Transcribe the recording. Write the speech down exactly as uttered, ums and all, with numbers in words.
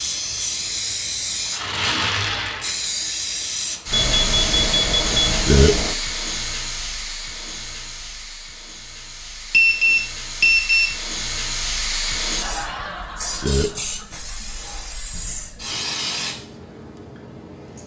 Yeah.